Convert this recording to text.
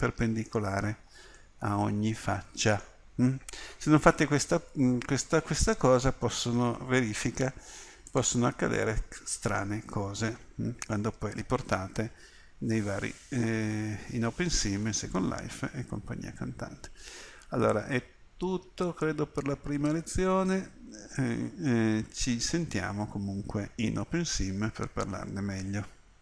perpendicolare a ogni faccia. Se non fate questa cosa possono accadere strane cose quando poi li portate nei vari in OpenSim, in Second Life e compagnia cantante. Allora è tutto credo per la prima lezione, ci sentiamo comunque in OpenSim per parlarne meglio.